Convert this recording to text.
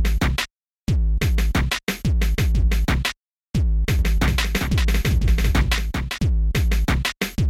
(no speech)